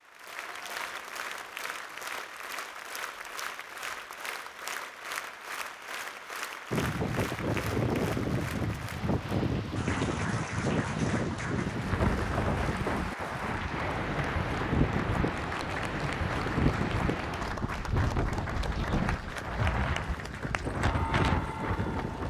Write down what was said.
(no speech)